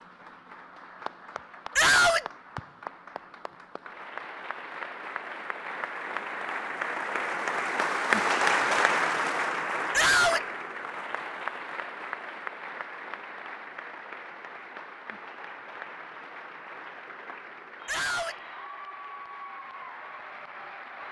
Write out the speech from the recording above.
(no speech)